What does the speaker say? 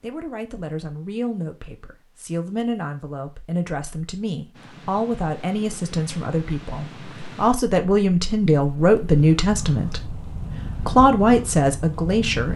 They were to write the letters on real notepaper, seal them in an envelope, and address them to me, all without any assistance from other people. Also that William Tyndale wrote the New Testament. Claude White says a glacier